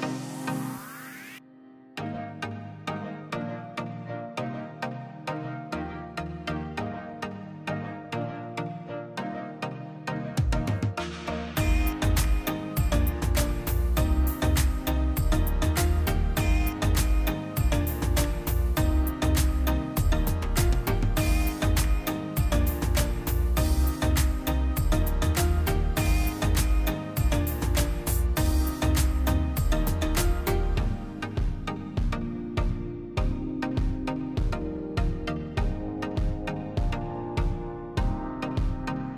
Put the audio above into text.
(no speech)